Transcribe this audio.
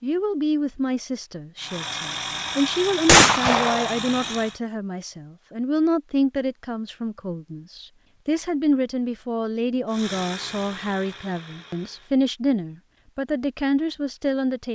You will be with my sister, Shilton, and she will understand why I do not write to her myself, and will not think that it comes from coldness. This had been written before Lady Ongar saw Harry Clavering finish dinner, but the decanters were still on the table.